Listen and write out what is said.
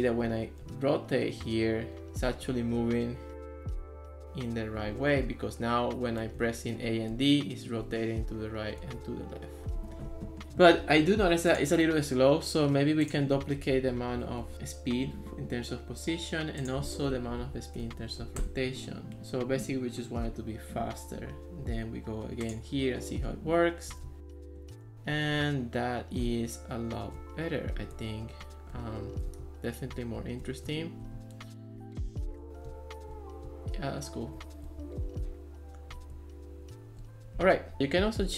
that when I rotate here, it's actually moving in the right way, because now when I press in A and D, it's rotating to the right and to the left. But I do notice that it's a little slow, so maybe we can duplicate the amount of speed in terms of position and also the amount of speed in terms of rotation. So basically we just want it to be faster. Then we go again here and see how it works. And that is a lot better, I think. Definitely more interesting. Yeah, that's cool. All right, you can also